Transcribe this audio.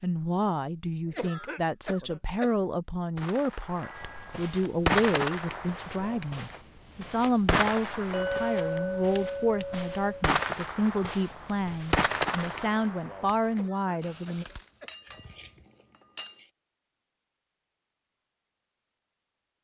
And why do you think that such a peril upon your part would do away with this dragging?" The solemn bell for retiring rolled forth in the darkness with a single deep clang, and the sound went far and wide over the